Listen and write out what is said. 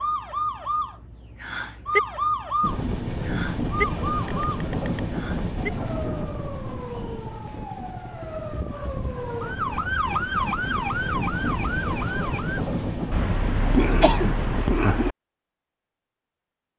(no speech)